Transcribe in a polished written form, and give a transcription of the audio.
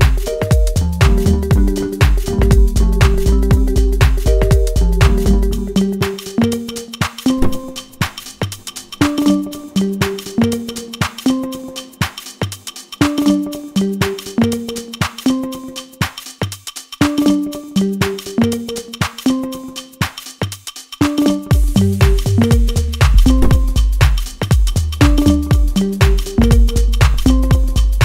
(no speech)